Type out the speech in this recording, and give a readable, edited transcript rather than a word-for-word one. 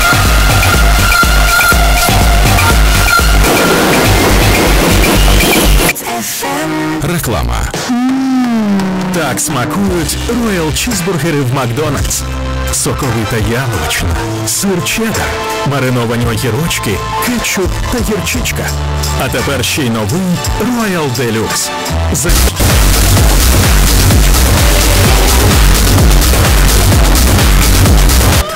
Реклама. Так смакують Royal чізбургери в Макдональдс. Соковита яловичина, сир чеддер, мариновані огірочки, кетчуп та гірчичка. А тепер ще й новий Royal Deluxe.